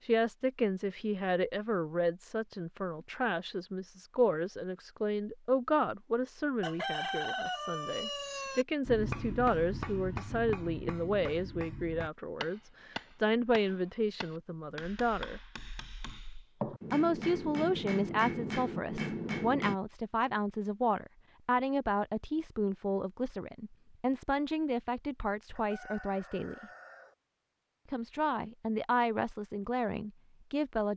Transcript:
She asked Dickens if he had ever read such infernal trash as Mrs. Gore's, and exclaimed, "Oh God, what a sermon we had here last Sunday." Dickens and his 2 daughters, who were decidedly in the way, as we agreed afterwards, dined by invitation with the mother and daughter. A most useful lotion is acid sulphurous, 1 ounce to 5 ounces of water, adding about a teaspoonful of glycerin, and sponging the affected parts twice or thrice daily. Comes dry, and the eye restless and glaring, give belladonna